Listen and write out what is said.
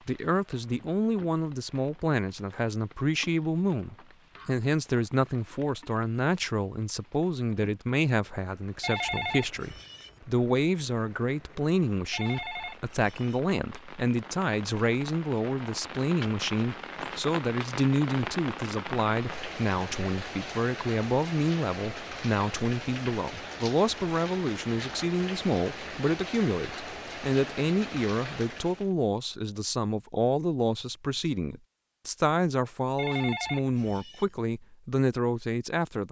The Earth is the only one of the small planets that has an appreciable moon, and hence there is nothing forced or unnatural in supposing that it may have had an exceptional history. The waves are a great planing machine attacking the land, and the tides raise and lower this planing machine so that its denuding tooth is applied now 20 feet vertically above mean level, now 20 feet below. The loss per revolution is exceedingly small, but it accumulates, and at any era the total loss is the sum of all the losses preceding it. Its tides are following its moon more quickly than it rotates after them.